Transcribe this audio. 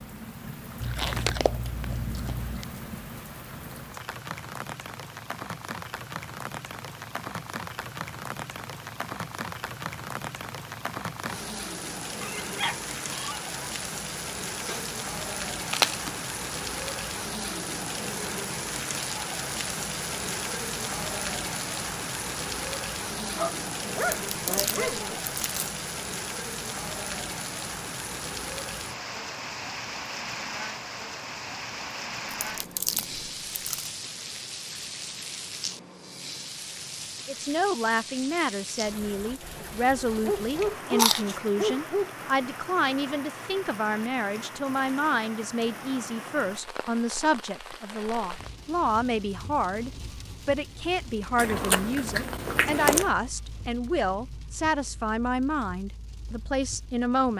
"It's no laughing matter," said Neelie, resolutely, in conclusion. "I decline even to think of our marriage till my mind is made easy first on the subject of the law. Law may be hard, but it can't be harder than music, and I must and will satisfy my mind. The place in a moment."